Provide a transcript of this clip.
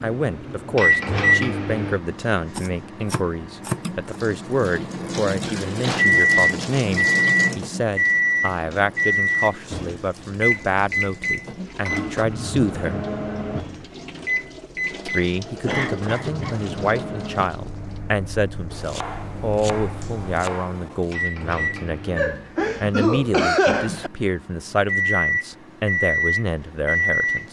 I went, of course, to the chief banker of the town to make inquiries. At the first word, before I even mentioned your father's name, he said, I have acted incautiously, but from no bad motive, and he tried to soothe her. 3. He could think of nothing but his wife and child, and said to himself, oh, if only I were on the Golden Mountain again. And immediately he disappeared from the sight of the giants, and there was an end of their inheritance.